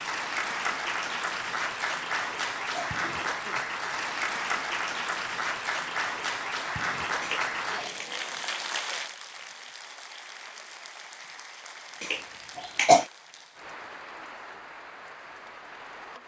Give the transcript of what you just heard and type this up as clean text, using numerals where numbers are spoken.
(no speech)